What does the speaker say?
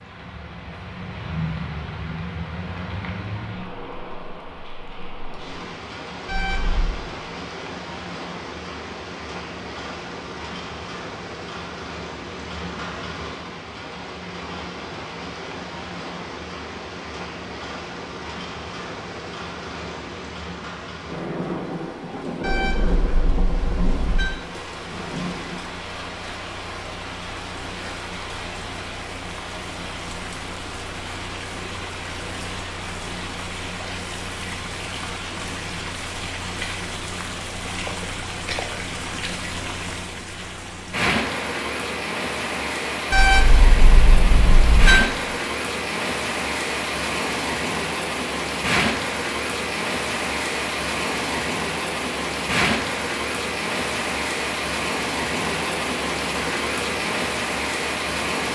(no speech)